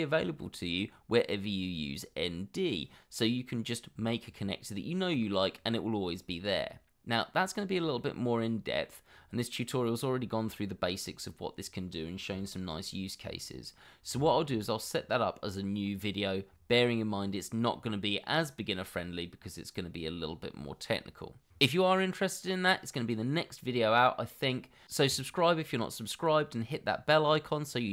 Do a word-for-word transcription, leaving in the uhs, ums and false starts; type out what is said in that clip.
available to you wherever you use N D. So you can just make a connector that you know you like and it will always be there. Now that's going to be a little bit more in depth, and this tutorial's already gone through the basics of what this can do and shown some nice use cases. So what I'll do is I'll set that up as a new video, bearing in mind it's not going to be as beginner friendly because it's going to be a little bit more technical. If you are interested in that, it's going to be the next video out, I think. So subscribe if you're not subscribed and hit that bell icon so you